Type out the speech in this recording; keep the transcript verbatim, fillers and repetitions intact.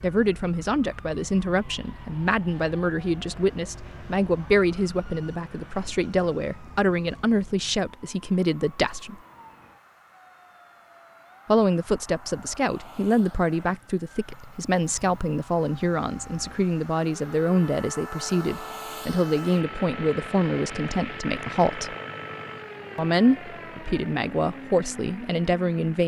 Diverted from his object by this interruption, and maddened by the murder he had just witnessed, Magua buried his weapon in the back of the prostrate Delaware, uttering an unearthly shout as he committed the dastardly. Following the footsteps of the scout, he led the party back through the thicket, his men scalping the fallen Hurons and secreting the bodies of their own dead as they proceeded, until they gained a point where the former was content to make a halt. "Amen," repeated Magua, hoarsely, and endeavoring in vain